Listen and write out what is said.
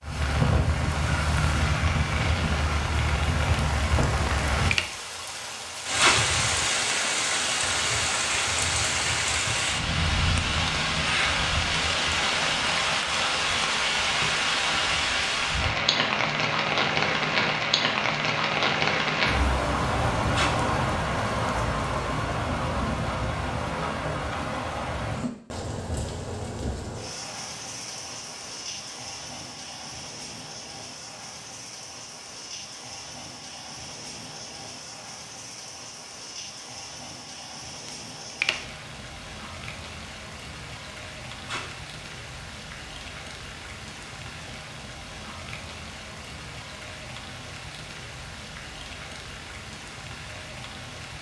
(no speech)